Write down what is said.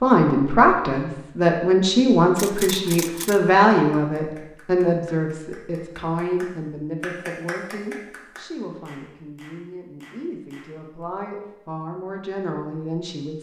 find in practice that when she once appreciates the value of it and observes its kind and beneficent working, she will find it convenient and easy to apply it far more generally than she would